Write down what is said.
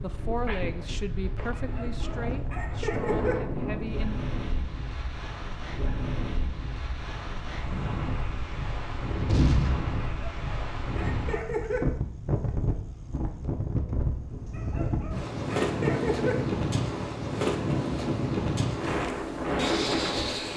The forelegs should be perfectly straight, strong, and heavy in